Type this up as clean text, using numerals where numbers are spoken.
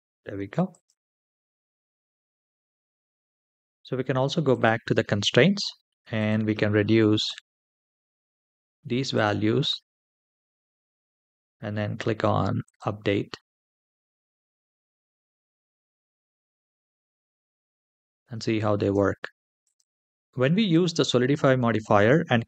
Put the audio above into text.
There we go. So we can also go back to the constraints and we can reduce these values and then click on update. And see how they work. When we use the Solidify modifier and